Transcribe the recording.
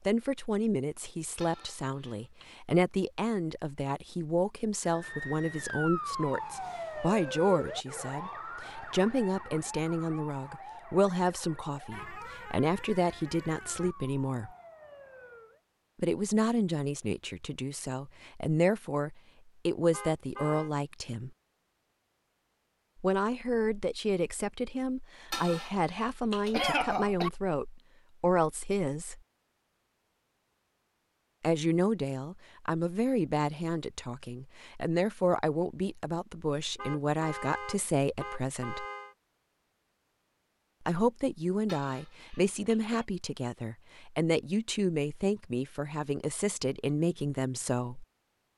Then for 20 minutes he slept soundly, and at the end of that he woke himself with one of his own snorts. "By George," he said, jumping up and standing on the rug, "we'll have some coffee." And after that he did not sleep any more. But it was not in Johnny's nature to do so, and therefore it was that the Earl liked him. When I heard that she had accepted him, I had half a mind to cut my own throat, or else his. As you know, Dale, I'm a very bad hand at talking, and therefore I won't beat about the bush in what I've got to say at present. I hope that you and I may see them happy together, and that you too may thank me for having assisted in making them so.